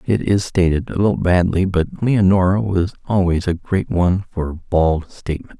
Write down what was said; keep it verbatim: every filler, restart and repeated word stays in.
It is stated a little badly, but Leonora was always a great one for bald statement.